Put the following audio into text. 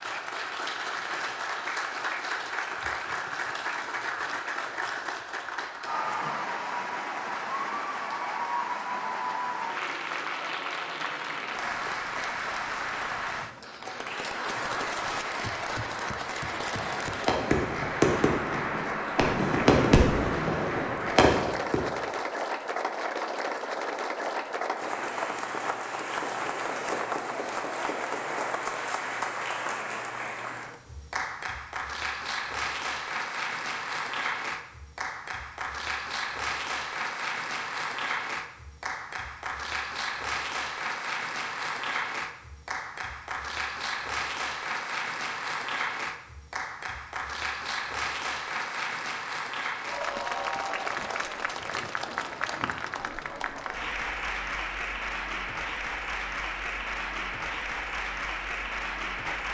(no speech)